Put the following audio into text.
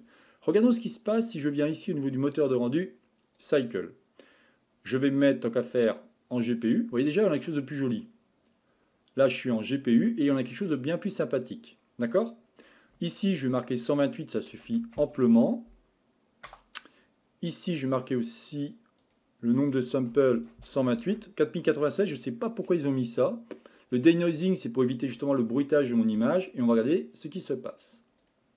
Regardons ce qui se passe si je viens ici au niveau du moteur de rendu, Cycle. Je vais me mettre, tant qu'à faire, en GPU. Vous voyez déjà, on a quelque chose de plus joli. Là, je suis en GPU et on a quelque chose de bien plus sympathique. D'accord? Ici, je vais marquer 128, ça suffit amplement. Ici, je vais marquer aussi le nombre de samples 128. 4096, je ne sais pas pourquoi ils ont mis ça. Le denoising, c'est pour éviter justement le bruitage de mon image. Et on va regarder ce qui se passe.